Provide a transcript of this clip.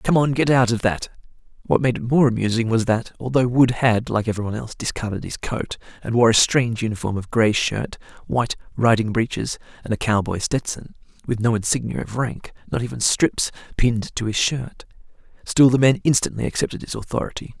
Come on, get out of that. What made it more amusing was that, although Wood had, like everyone else, discarded his coat and wore a strange uniform of grey shirt, white riding breeches, and a cowboy Stetson, with no insignia of rank, not even strips pinned to his shirt, still the men instantly accepted his authority.